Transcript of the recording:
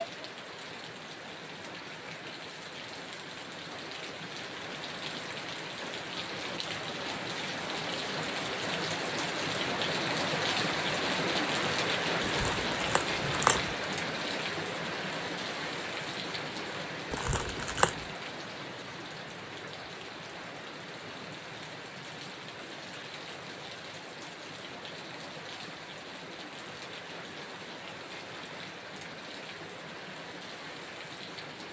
(no speech)